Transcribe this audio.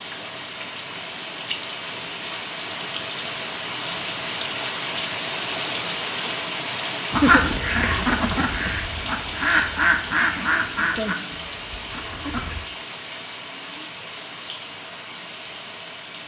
(no speech)